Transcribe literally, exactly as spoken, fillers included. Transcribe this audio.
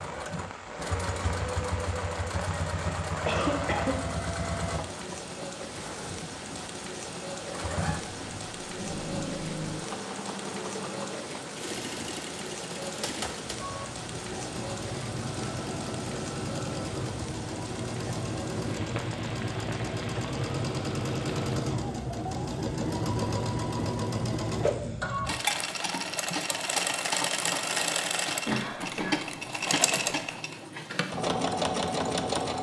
(no speech)